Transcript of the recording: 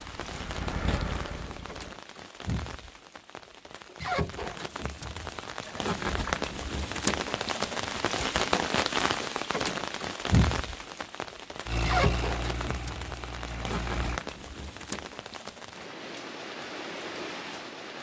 (no speech)